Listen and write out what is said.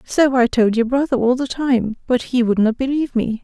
So I told your brother all the time, but he would not believe me.